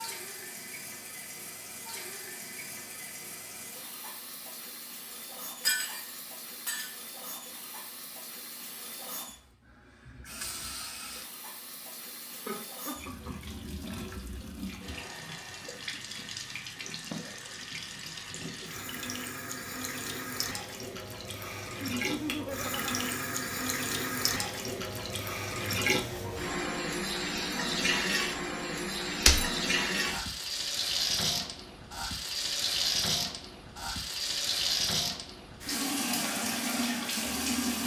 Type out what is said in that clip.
(no speech)